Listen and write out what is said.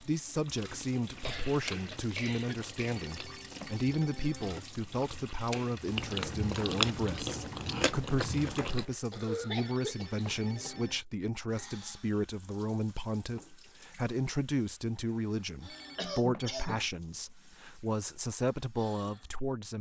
These subjects seemed proportioned to human understanding, and even the people, who felt the power of interest in their own breasts, could perceive the purpose of those numerous inventions which the interested spirit of the Roman pontiff had introduced into religion. Sport of passions was susceptible of, towards